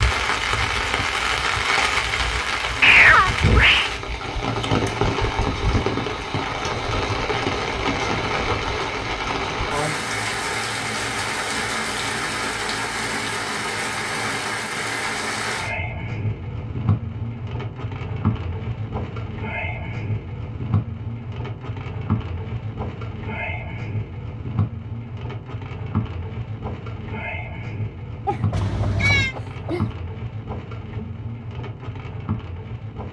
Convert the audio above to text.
(no speech)